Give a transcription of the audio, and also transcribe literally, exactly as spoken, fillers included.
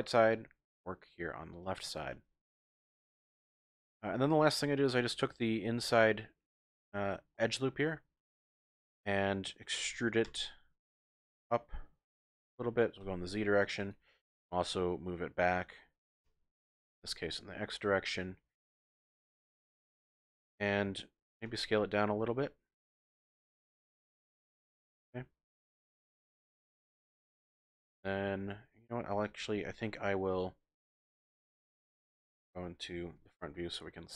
side, work here on the left side. Uh, and then the last thing I did is I just took the inside uh, edge loop here and extrude it up a little bit. So we'll go in the Z direction. Also move it back, in this case in the X direction. And maybe scale it down a little bit. Okay. Then, you know what, I'll actually, I think I will go into the front view so we can